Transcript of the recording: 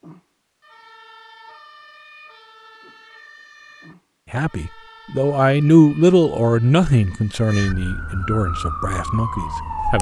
happy, though I knew little or nothing concerning the endurance of brass monkeys.